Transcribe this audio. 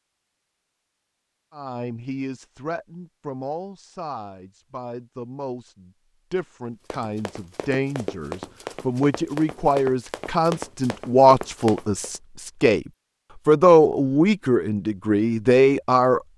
Time he is threatened from all sides by the most different kinds of dangers from which it requires constant watchful escape. For though weaker in degree, they are